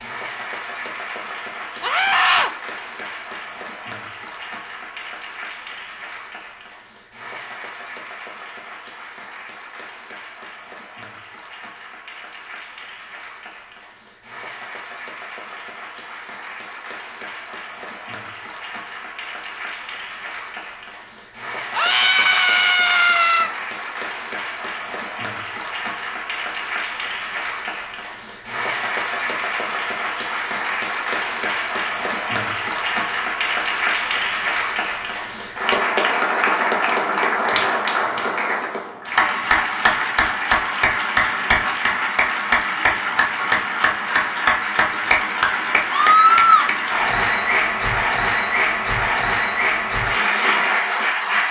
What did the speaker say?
(no speech)